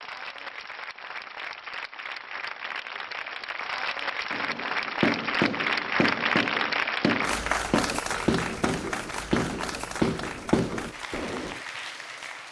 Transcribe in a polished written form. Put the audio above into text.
(no speech)